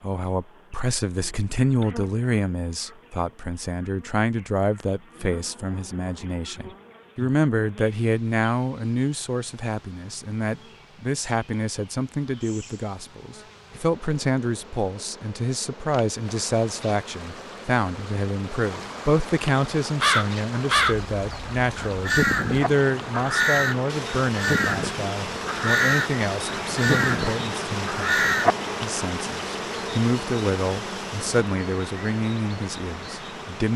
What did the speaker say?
Oh, how oppressive this continual delirium is, thought Prince Andrew, trying to drive that face from his imagination. He remembered that he had now a new source of happiness, and that this happiness had something to do with the Gospels. He felt Prince Andrew's pulse, and to his surprise and dissatisfaction, found it had improved. Both the Countess and Sonia understood that, naturally, neither Moscow nor the burning of Moscow, nor anything else seemed of importance to him. His senses. He moved a little, and suddenly there was a ringing in his ears.